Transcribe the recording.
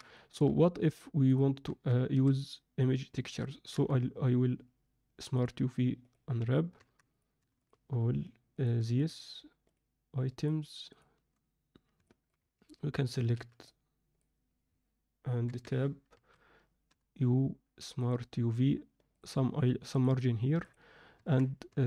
So what if we want to use image textures? So I will smart UV unwrap all these items. We can select and tab smart UV, some margin here, and